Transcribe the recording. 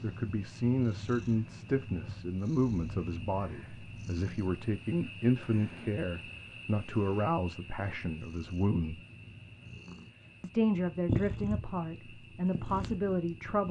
There could be seen a certain stiffness in the movements of his body, as if he were taking infinite care not to arouse the passion of his wound. Danger of their drifting apart and the possibility trouble